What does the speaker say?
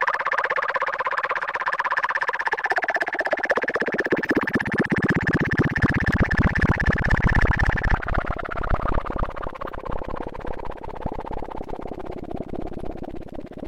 (no speech)